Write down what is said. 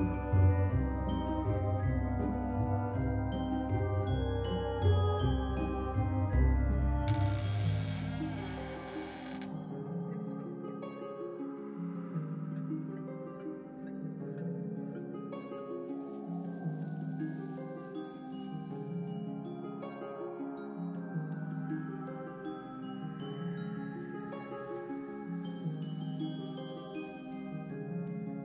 (no speech)